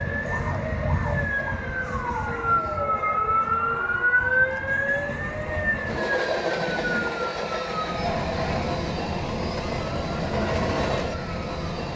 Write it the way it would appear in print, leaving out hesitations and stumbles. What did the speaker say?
(no speech)